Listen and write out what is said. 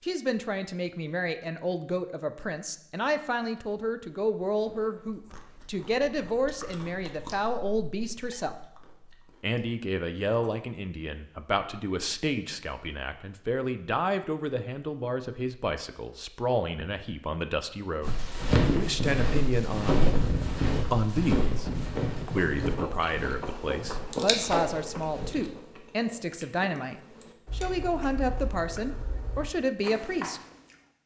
She's been trying to make me marry an old goat of a prince, and I finally told her to go whirl her hoop, to get a divorce and marry the foul old beast herself. Andy gave a yell like an Indian, about to do a stage scalping act, and fairly dived over the handlebars of his bicycle, sprawling in a heap on the dusty road. "Wished an opinion on these?" queried the proprietor of the place. "Buzzsaws are small too, and sticks of dynamite. Shall we go hunt up the parson, or should it be a priest?"